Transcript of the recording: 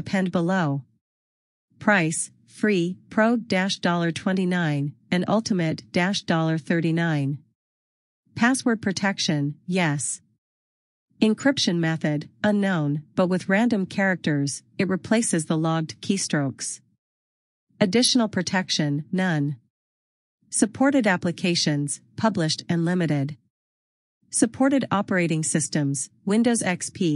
Append below. Price, free, Pro-$29, and Ultimate $39. Password protection, yes. Encryption method, unknown, but with random characters, it replaces the logged keystrokes. Additional protection, none. Supported applications, published and limited. Supported operating systems, Windows XP,